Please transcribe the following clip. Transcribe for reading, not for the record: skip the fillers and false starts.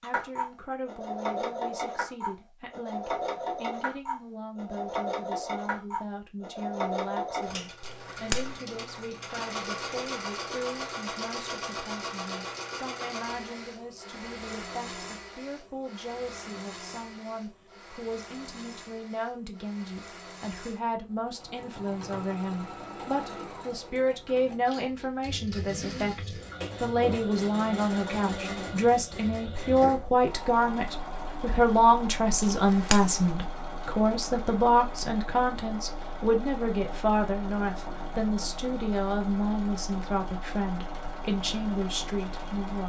After incredible labor we succeeded, at length, in getting the long boat over the side without material accident, and into this we crowded the whole of the crew and most of the passengers. Some imagined this to be the effect of fearful jealousy of some one who was intimately known to Genji, and who had most influence over him, but the spirit gave no information to this effect. The lady was lying on her couch, dressed in a pure white garment, with her long tresses unfastened. Of course that the box and contents would never get farther north than the studio of my misanthropic friend, in Chambers Street, New York.